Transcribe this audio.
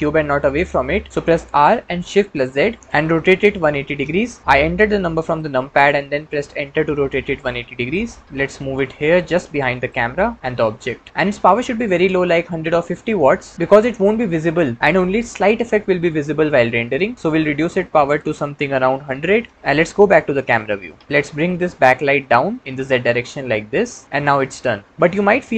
cube and not away from it. So press R and Shift plus Z and rotate it 180 degrees. I entered the number from the numpad and then pressed enter to rotate it 180 degrees. Let's move it here just behind the camera and the object. And its power should be very low, like 100 or 50 watts, because it won't be visible and only its slight effect will be visible while rendering. So we'll reduce its power to something around 100 and let's go back to the camera view. Let's bring this backlight down in the Z direction like this, and now it's done. But you might feel